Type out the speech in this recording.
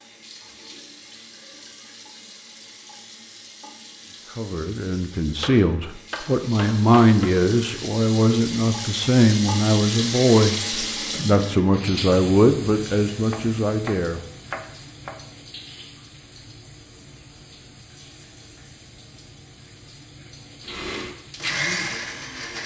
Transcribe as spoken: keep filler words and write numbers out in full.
covered and concealed. What my mind is, why was it not the same when I was a boy? Not so much as I would, but as much as I dare.